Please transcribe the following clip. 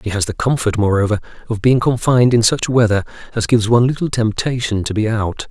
He has the comfort, moreover, of being confined in such weather as gives one little temptation to be out.